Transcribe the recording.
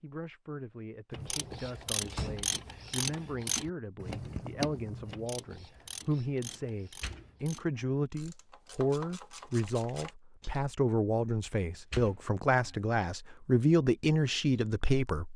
He brushed furtively at the caked dust on his legs, remembering irritably the elegance of Waldron, whom he had saved. Incredulity, horror, resolve passed over Waldron's face. Milk from glass to glass revealed the inner sheet of the paper